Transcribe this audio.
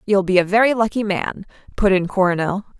"You'll be a very lucky man," put in Coronel,